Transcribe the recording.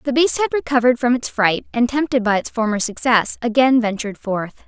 The beast had recovered from its fright and, tempted by its former success, again ventured forth.